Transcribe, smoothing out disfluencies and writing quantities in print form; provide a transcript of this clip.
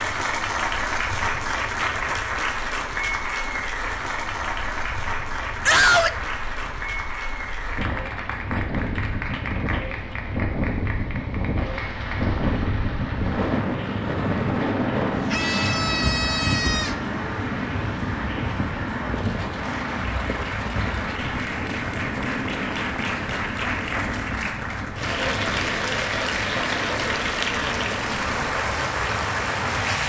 (no speech)